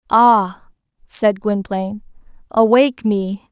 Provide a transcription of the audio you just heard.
"Ah," said Gwynplaine, "awake me."